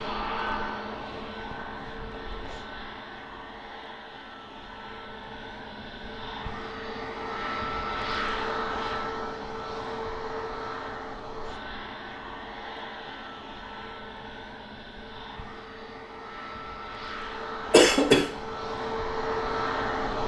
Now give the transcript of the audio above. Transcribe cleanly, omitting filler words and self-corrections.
(no speech)